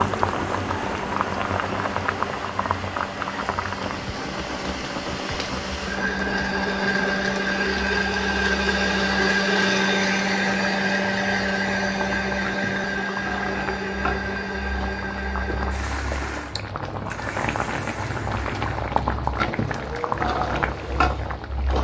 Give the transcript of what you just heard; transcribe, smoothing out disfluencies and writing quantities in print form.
(no speech)